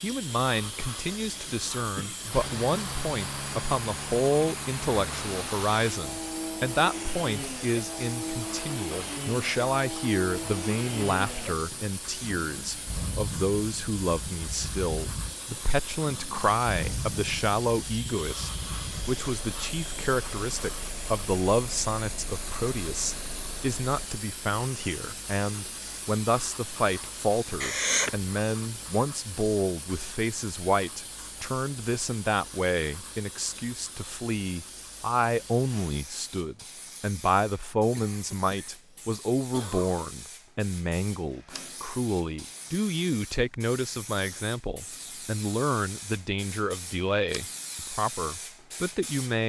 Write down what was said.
human mind continues to discern but one point upon the whole intellectual horizon, and that point is incontinual. Nor shall I hear the vain laughter and tears of those who love me still. The petulant cry of the shallow egoist, which was the chief characteristic of the love sonnets of Proteus, is not to be found here, and when thus the fight falters, and men, once bold with faces white, turned this and that way in excuse to flee, I only stood, and by the foeman's might was overborne and mangled cruelly. Do you take notice of my example, and learn the danger of delay, proper, but that you may